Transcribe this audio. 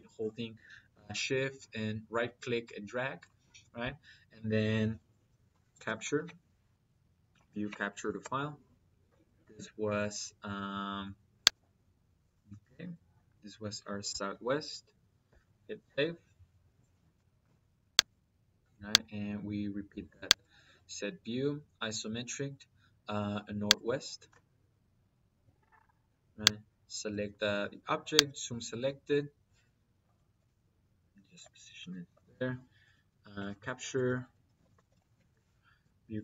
holding shift and right click and drag, right? And then capture, view capture the file. This was okay. This was our Southwest. Hit save. Right, and we repeat that. Set view isometric northwest. Right. Select the object, zoom selected. Just position it there. Capture.